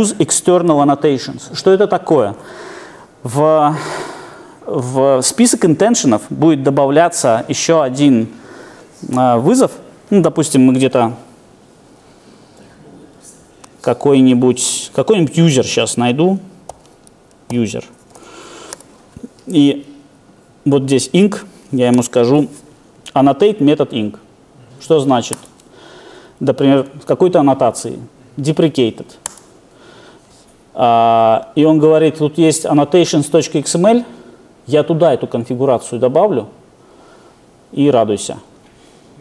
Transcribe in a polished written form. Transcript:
External annotations. Что это такое? В список интеншенов будет добавляться еще один вызов. Ну, допустим, мы где-то какой-нибудь user сейчас найду. User. И вот здесь inc, я ему скажу annotate метод inc. Что значит? Например, в какой-то аннотации. Deprecated. И он говорит, тут есть annotations.xml, я туда эту конфигурацию добавлю и радуйся.